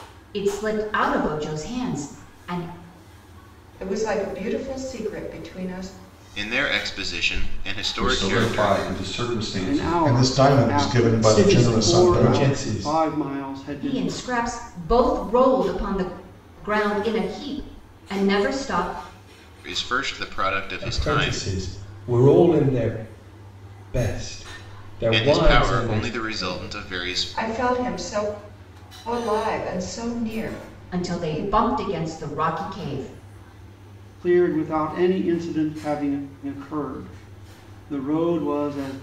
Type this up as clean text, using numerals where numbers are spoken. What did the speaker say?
It slipped out of Ojo's hands, and it was like a beautiful secret between us. In their exposition, an historic character into circumstances, and this diamond was given by the generous son Benjamin. 5 miles had he and Scraps both rolled upon the ground in a heap and never stopped. Is first the product of his time. We're all in their best. And his power only the resultant of various. I felt him so alive and so near. Until they bumped against the rocky cave. Cleared without any incident having occurred. The road was as